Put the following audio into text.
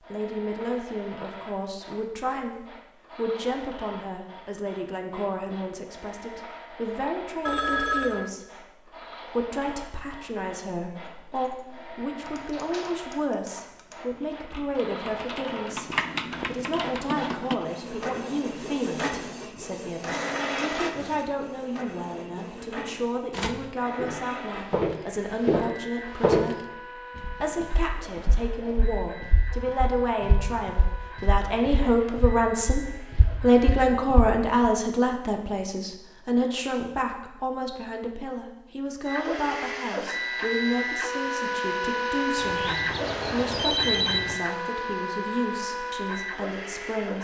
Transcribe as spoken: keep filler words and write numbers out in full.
Lady Midlothian, of course, would triumph, would jump upon her, as Lady Glencora had once expressed it, with very triumphant heels, would try to patronise her, or, which would be almost worse, would make a parade of her forgiveness. "It is not what I call it, but what you feel it," said the other. "Do you think that I don't know you well enough to be sure that you regard yourself now as an unfortunate prisoner, as a captive taken in war, to be led away in triumph, without any hope of a ransom?" Lady Glencora and Alice had left their places, and had shrunk back almost behind a pillar. He was going about the house with a nervous solicitude to do something. He was flattering himself that he was of use, and that springs